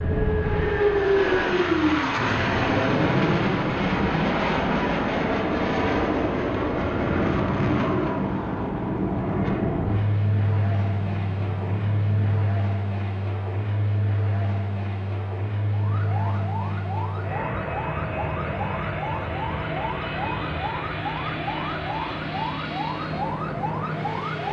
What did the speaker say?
(no speech)